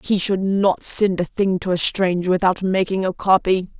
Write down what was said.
He should not send a thing to a stranger without making a copy.